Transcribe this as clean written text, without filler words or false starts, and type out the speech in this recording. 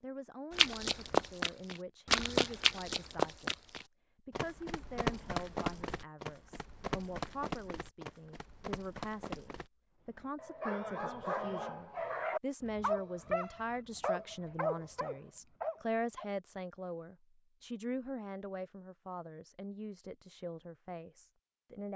There was only one particular in which Henry was quite decisive, because he was there impelled by his avarice, or more properly speaking, his rapacity, the consequence of his profusion. This measure was the entire destruction of the monasteries. Clara's head sank lower. She drew her hand away from her father's and used it to shield her face. In an